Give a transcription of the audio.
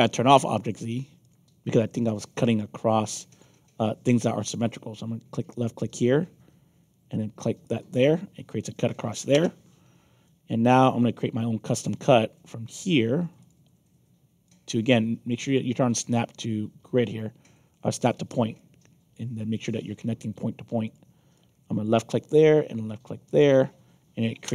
I turn off Object Z because I think I was cutting across things that are symmetrical. So I'm going to click left click here and then click that there. It creates a cut across there. And now I'm going to create my own custom cut from here to, again, make sure you turn on snap to grid here, or snap to point, and then make sure that you're connecting point to point. I'm going to left click there and left click there, and it creates